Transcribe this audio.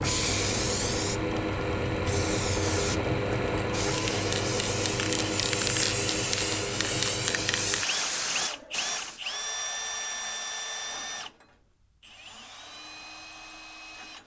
(no speech)